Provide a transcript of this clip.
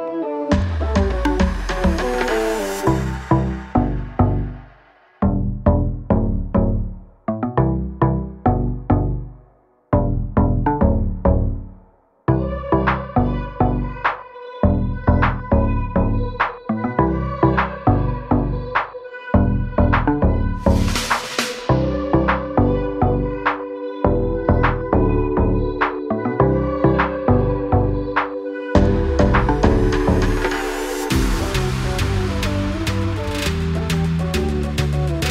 (no speech)